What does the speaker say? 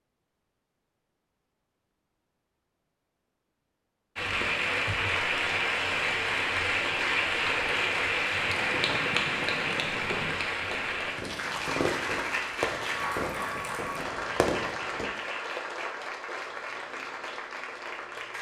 (no speech)